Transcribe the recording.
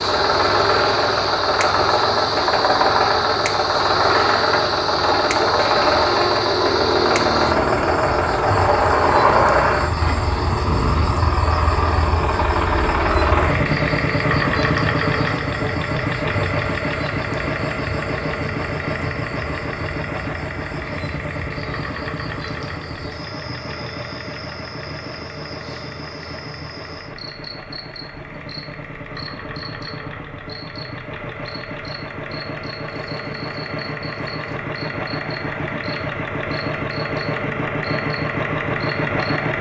(no speech)